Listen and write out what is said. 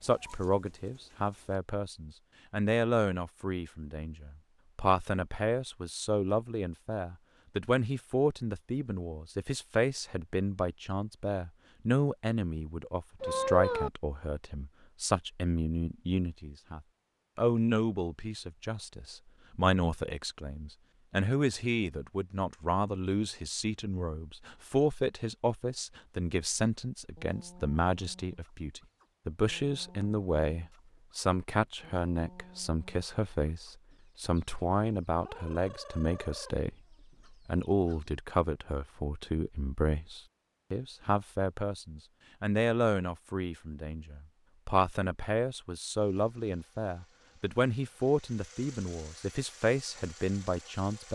Such prerogatives have fair persons, and they alone are free from danger. Parthenopaeus was so lovely and fair, that when he fought in the Theban wars, if his face had been by chance bare, no enemy would offer to strike at or hurt him. Such immunities hath. O noble piece of justice, mine author exclaims, and who is he that would not rather lose his seat and robes, forfeit his office, than give sentence against the majesty of beauty? The bushes in the way, some catch her neck, some kiss her face, some twine about her legs to make her stay, and all did covet her for to embrace. Have fair persons, and they alone are free from danger. Parthenopaeus was so lovely and fair, that when he fought in the Theban wars, if his face had been by chance